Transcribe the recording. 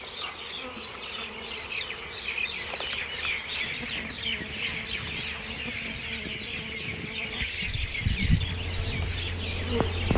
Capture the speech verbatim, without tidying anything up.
(no speech)